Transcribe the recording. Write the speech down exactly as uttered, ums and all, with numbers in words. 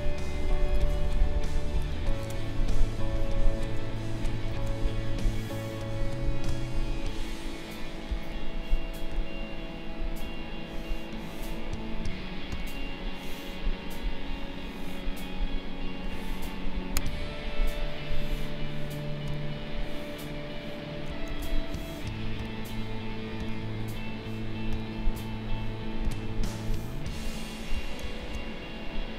(no speech)